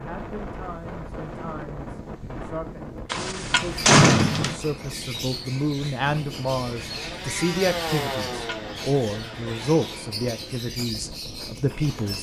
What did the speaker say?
have been times and times the surface of both the moon and of Mars to see the activities, or the results of the activities, of the peoples